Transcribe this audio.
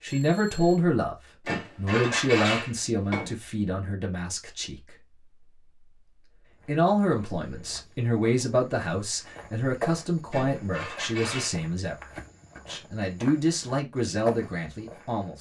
She never told her love, nor did she allow concealment to feed on her damask cheek. In all her employments, in her ways about the house, and her accustomed quiet mirth, she was the same as ever. And I do dislike Griselda Grantley almost